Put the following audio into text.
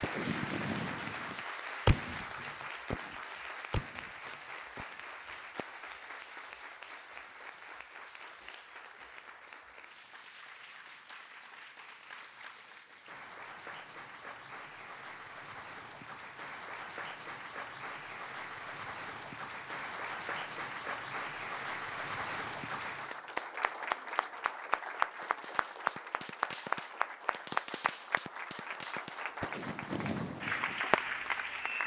(no speech)